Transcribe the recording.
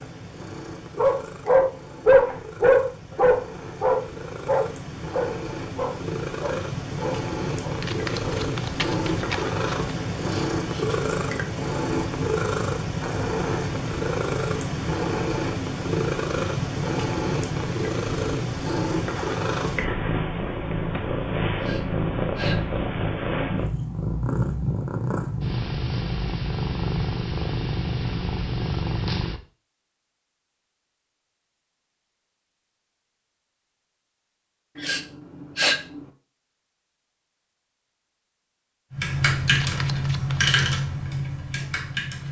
(no speech)